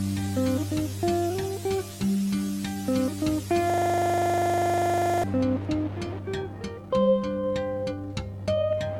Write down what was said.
(no speech)